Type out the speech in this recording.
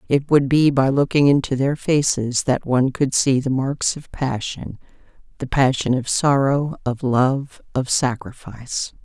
It would be by looking into their faces that one could see the marks of passion, the passion of sorrow, of love, of sacrifice.